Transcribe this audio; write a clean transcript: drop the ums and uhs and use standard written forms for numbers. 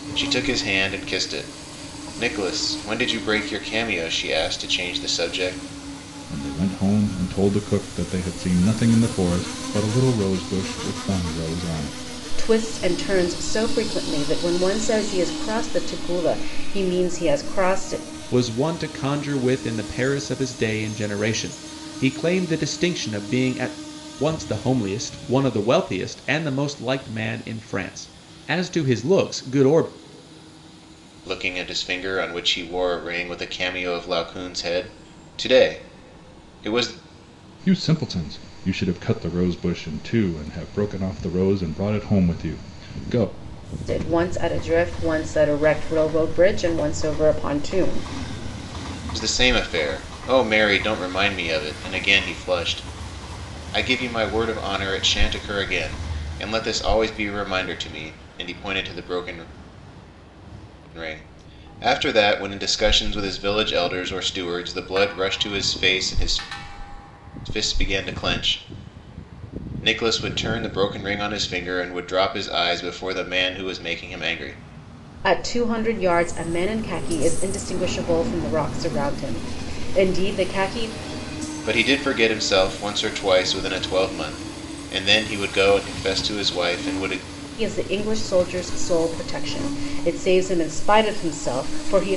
She took his hand and kissed it. "Nicholas, when did you break your cameo?" she asked to change the subject. When they went home and told the cook that they had seen nothing in the forest but a little rose bush with thorn rose on it. Twists and turns so frequently that when one says he has crossed the Tugela, he means he has crossed it. Was one to conjure with in the Paris of his day and generation. He claimed the distinction of being at once the homeliest, one of the wealthiest, and the most liked man in France. As to his looks, good or bad. Looking at his finger on which he wore a ring with a cameo of Laocoon's head. Today. It was... You simpletons! You should have cut the rose bush in two and have broken off the rose and brought it home with you. Go. Once at a drift, once at a wrecked railroad bridge, and once over a pontoon. It was the same affair. Oh, Mary, don't remind me of it. And again he flushed. I give you my word of honor it shan't occur again, and let this always be a reminder to me, and he pointed to the broken ring. After that, when in discussions with his village elders or stewards, the blood rushed to his face and his fists began to clench, Nicholas would turn the broken ring on his finger and would drop his eyes before the man who was making him angry. At 200 yards, a man in khaki is indistinguishable from the rocks around him. Indeed, the khaki... But he did forget himself once or twice within a 12-month, and then he would go and confess to his wife and would... He is the English soldier's sole protection. It saves him in spite of himself, for he